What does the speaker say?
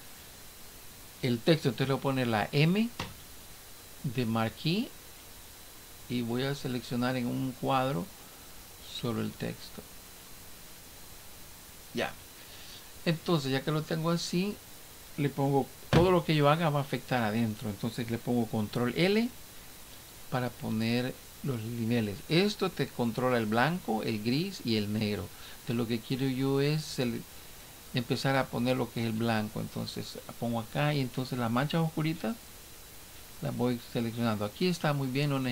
el texto, entonces le voy a poner la M de marquee y voy a seleccionar en un cuadro sobre el texto. Ya, entonces ya que lo tengo así, le pongo todo lo que yo haga va a afectar adentro, entonces le pongo control L para poner los niveles. Esto te controla el blanco, el gris y el negro. De lo que quiero yo es empezar a poner lo que es el blanco, entonces pongo acá y entonces las manchas oscuritas las voy seleccionando. Aquí está muy bien, no